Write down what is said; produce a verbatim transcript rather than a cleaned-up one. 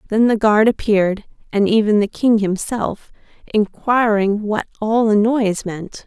Then the guard appeared, and even the king himself, inquiring what all the noise meant.